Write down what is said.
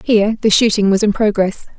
Here, the shooting was in progress.